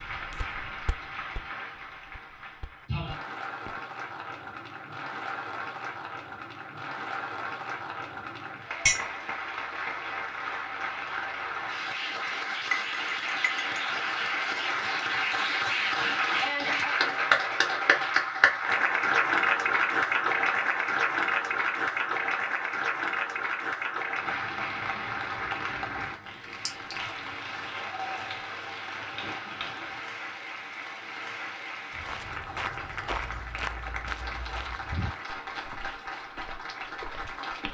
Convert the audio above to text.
(no speech)